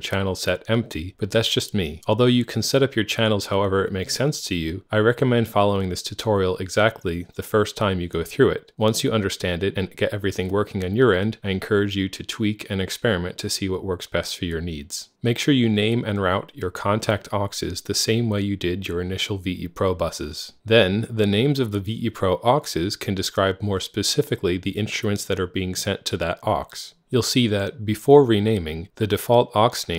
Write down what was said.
channel set empty, but that's just me. Although you can set up your channels however it makes sense to you, I recommend following this tutorial exactly the first time you go through it. Once you understand it and get everything working on your end, I encourage you to tweak and experiment to see what works best for your needs. Make sure you name and route your contact auxes the same way you did your initial VE Pro buses. Then, the names of the VE Pro auxes can describe more specifically the instruments that are being sent to that aux. You'll see that before renaming, the default aux name